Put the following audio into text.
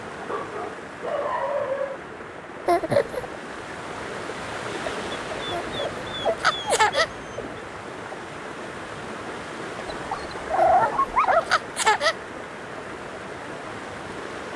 (no speech)